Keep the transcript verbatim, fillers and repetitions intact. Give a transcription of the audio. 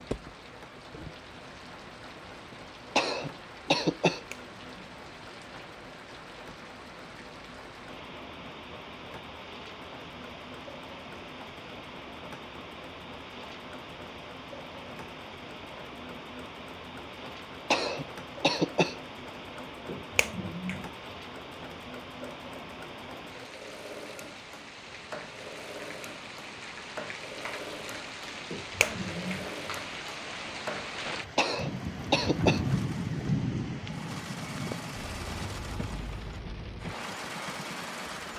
(no speech)